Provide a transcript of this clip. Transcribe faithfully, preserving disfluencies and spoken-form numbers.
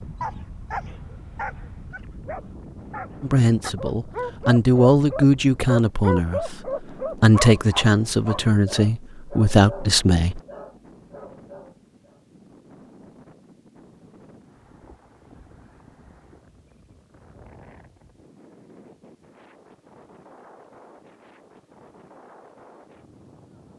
comprehensible, and do all the good you can upon earth, and take the chance of eternity without dismay.